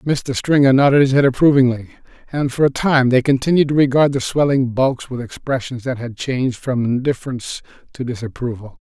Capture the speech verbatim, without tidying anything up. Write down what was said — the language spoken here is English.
Mister Stringer nodded his head approvingly, and for a time they continued to regard the swelling bulks with expressions that had changed from indifference to disapproval.